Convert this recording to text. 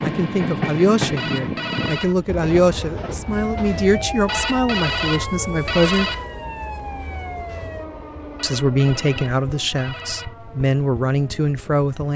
I can think of Alyosha here. I can look at Alyosha. Smile at me, dear. Cheer up. Smile at my foolishness and my pleasure. As we're being taken out of the shafts, men were running to and fro with a